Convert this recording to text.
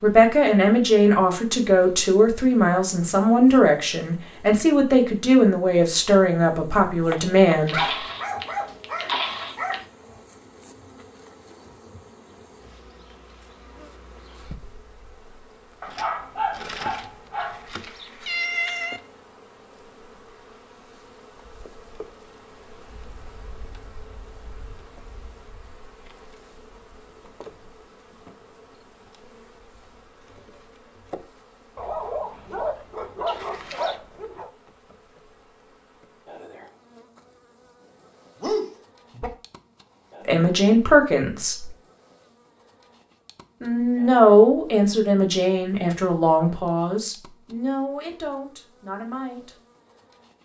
Rebecca and Emma Jane offered to go 2 or 3 miles in some one direction and see what they could do in the way of stirring up a popular demand. Emma Jane Perkins. No, answered Emma Jane after a long pause. No, it don't. Not a mite.